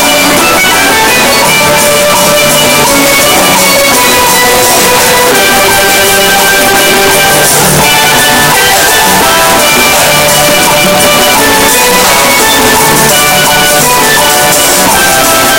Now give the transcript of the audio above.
(no speech)